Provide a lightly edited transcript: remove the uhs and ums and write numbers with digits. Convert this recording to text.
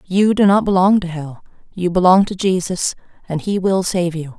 You do not belong to hell. You belong to Jesus, and He will save you.